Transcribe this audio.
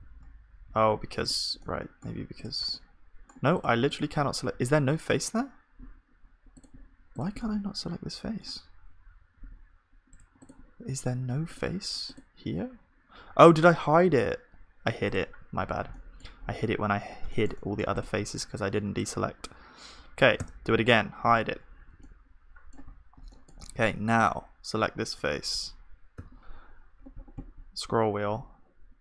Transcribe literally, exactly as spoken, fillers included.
Oh, because, right, maybe because... No, I literally cannot select... Is there no face there? Why can't I not select this face? Is there no face here? Oh, did I hide it? I hid it. My bad. I hid it when I hid all the other faces because I didn't deselect. Okay, do it again. Hide it. Okay, now select this face. Scroll wheel.